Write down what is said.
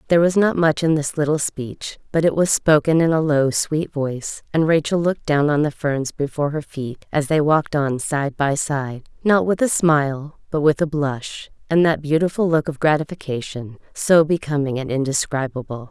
There was not much in this little speech, but it was spoken in a low, sweet voice, and Rachel looked down on the ferns before her feet as they walked on side by side, not with a smile, but with a blush, and that beautiful look of gratification, so becoming and indescribable.